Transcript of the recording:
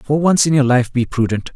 For once in your life, be prudent.